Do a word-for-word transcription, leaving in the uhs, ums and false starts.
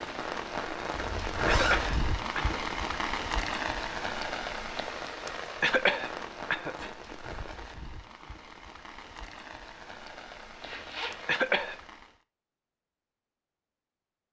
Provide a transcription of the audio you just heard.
(no speech)